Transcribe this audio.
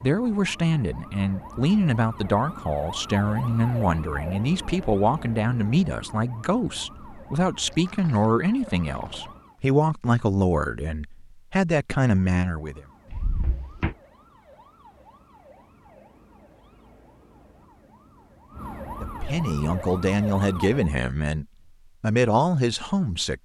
There we were standing and leaning about the dark hall, staring and wondering, and these people walking down to meet us like ghosts, without speaking or anything else. He walked like a lord and had that kind of manner with him. The penny Uncle Daniel had given him, and amid all his homesickness,